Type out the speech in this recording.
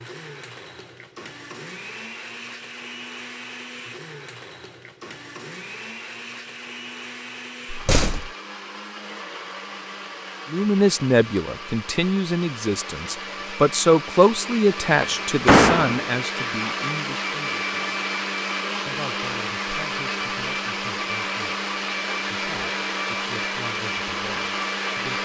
Luminous nebula continues in existence, but so closely attached to the Sun as to be indistinguishable.